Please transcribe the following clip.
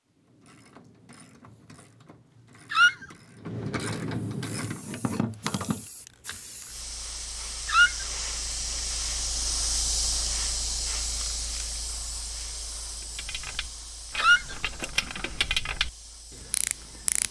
(no speech)